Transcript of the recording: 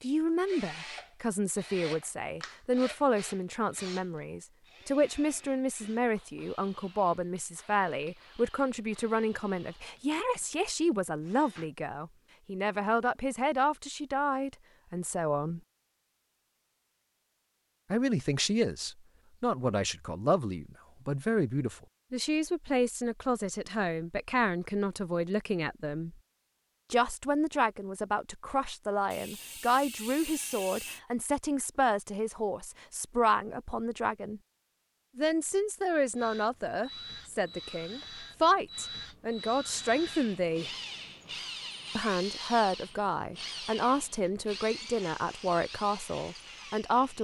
"Do you remember?" Cousin Sophia would say, then would follow some entrancing memories, to which Mr. and Mrs. Merrithew, Uncle Bob and Mrs. Fairley would contribute a running comment of, yes, she was a lovely girl. He never held up his head after she died, and so on. "I really think she is. Not what I should call lovely, you know, but very beautiful." The shoes were placed in a closet at home, but Karen could not avoid looking at them. Just when the dragon was about to crush the lion, Guy drew his sword and, setting spurs to his horse, sprang upon the dragon. "Then since there is none other," said the king, "fight, and God strengthen thee." Hand heard of Guy, and asked him to a great dinner at Warwick Castle, and after